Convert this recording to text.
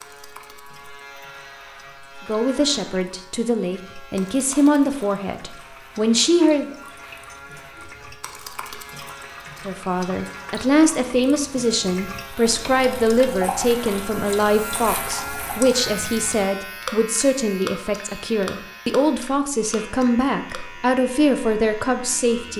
Go with the shepherd to the lake and kiss him on the forehead. When she heard her father, at last a famous physician prescribed the liver taken from a live fox, which, as he said, would certainly effect a cure. The old foxes have come back, out of fear for their cubs' safety.